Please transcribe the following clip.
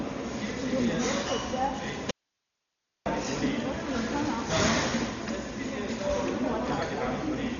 (no speech)